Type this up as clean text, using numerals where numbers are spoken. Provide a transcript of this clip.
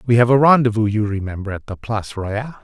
We have a rendezvous, you remember, at the Place Royale.